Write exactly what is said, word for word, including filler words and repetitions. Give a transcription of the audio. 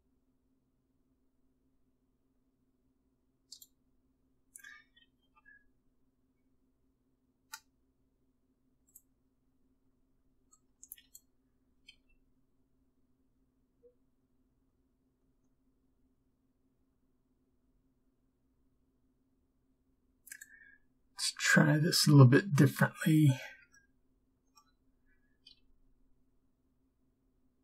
Try this a little bit differently.